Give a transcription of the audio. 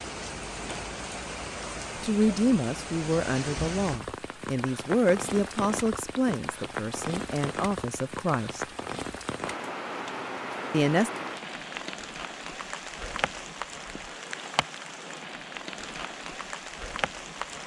To redeem us who were under the law. In these words, the apostle explains the person and office of Christ.